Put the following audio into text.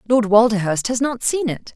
Lord Walderhurst has not seen it.